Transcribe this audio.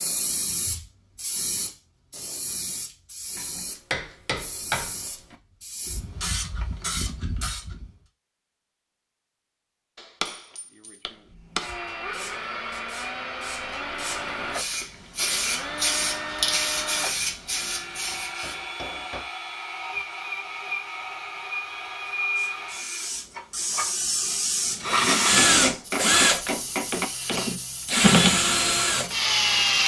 (no speech)